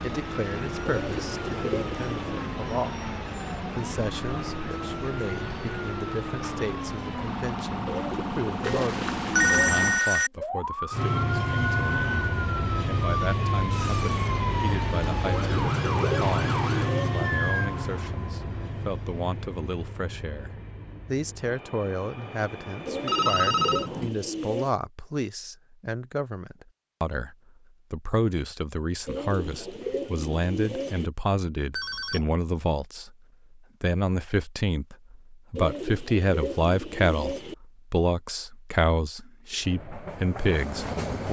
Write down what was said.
It declared its purpose to create uniform law. Concessions which were made between the different states of the convention proved in order. It was 9 o'clock before the festivities came to an end, and by that time the company, heated by the high temperature of the hall and by their own exertions, felt the want of a little fresh air. These territorial inhabitants required municipal law, police, and government. Water, the produce of the recent harvest, was landed and deposited in one of the vaults. Then on the 15th, about 50 head of live cattle, bullocks, cows, sheep, and pigs,